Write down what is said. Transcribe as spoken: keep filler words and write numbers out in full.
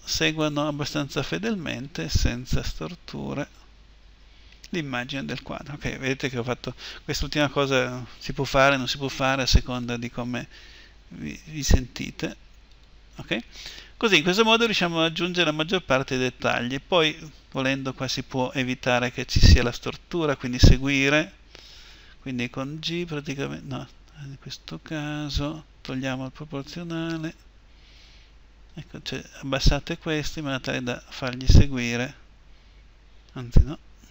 seguono abbastanza fedelmente, senza storture, l'immagine del quadro. Ok, vedete che ho fatto quest'ultima cosa, si può fare, non si può fare a seconda di come vi, vi sentite. Ok, così in questo modo riusciamo ad aggiungere la maggior parte dei dettagli. Poi volendo qua si può evitare che ci sia la stortura, quindi seguire, quindi con G praticamente, no, in questo caso togliamo il proporzionale, ecco, cioè abbassate questo in modo tale da fargli seguire, anzi no,